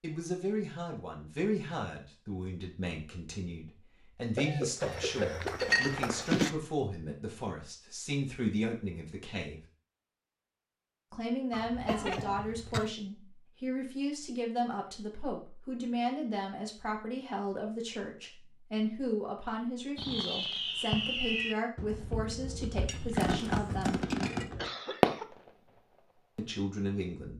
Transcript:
It was a very hard one, very hard, the wounded man continued, and then he stopped short, looking straight before him at the forest, seen through the opening of the cave. Claiming them as his daughter's portion, he refused to give them up to the Pope, who demanded them as property held of the Church, and who, upon his refusal, sent the Patriarch with forces to take possession of them. The children of England.